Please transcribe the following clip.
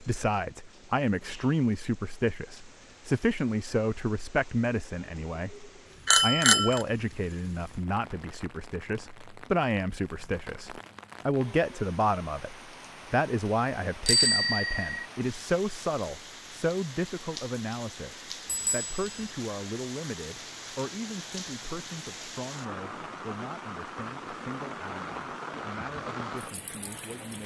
Besides, I am extremely superstitious, sufficiently so to respect medicine anyway. I am well educated enough not to be superstitious, but I am superstitious. I will get to the bottom of it. That is why I have taken up my pen. It is so subtle, so difficult of analysis, that persons who are a little limited, or even simply persons of strong nerve, will not understand a single atom. A matter of indifference to me what you may